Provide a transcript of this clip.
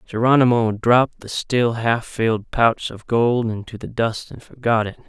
Geronimo dropped the still half-filled pouch of gold into the dust and forgot it.